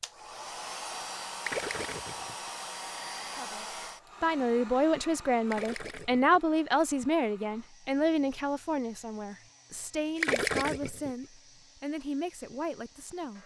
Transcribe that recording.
Finally, the boy went to his grandmother, and now believe Elsie's married again, and living in California somewhere, stained and scarred with sin, and then he makes it white like the snow.